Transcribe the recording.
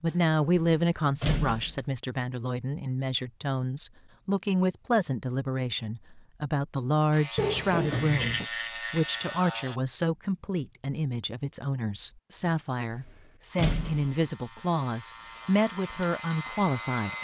"But now we live in a constant rush," said Mr. van der Luyden in measured tones, looking with pleasant deliberation about the large shrouded room, which to Archer was so complete an image of its owners. Sapphire, set in invisible claws, met with her unqualified